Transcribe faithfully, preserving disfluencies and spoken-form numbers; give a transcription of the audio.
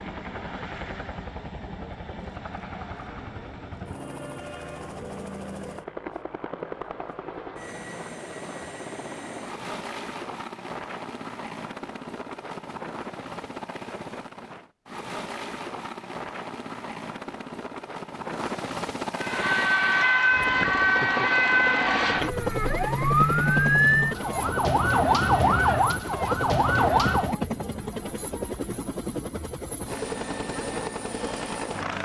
(no speech)